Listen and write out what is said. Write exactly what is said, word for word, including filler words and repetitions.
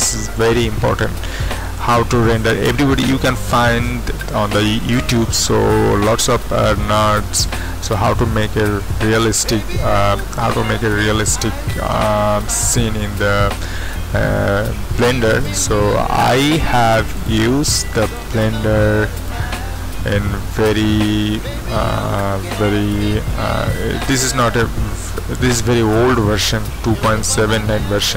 this is very important, how to render. Everybody you can find on the YouTube, so lots of uh, nerds, so how to make a realistic uh, how to make a realistic uh, scene in the uh, Blender. So I have used the Blender in very uh, very uh, this is not a this is very old version, two point seven nine version.